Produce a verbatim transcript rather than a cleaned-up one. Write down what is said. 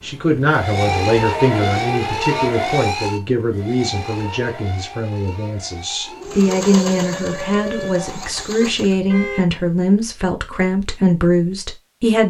She could not, however, lay her finger on any particular point that would give her the reason for rejecting his friendly advances. The agony in her head was excruciating, and her limbs felt cramped and bruised. He had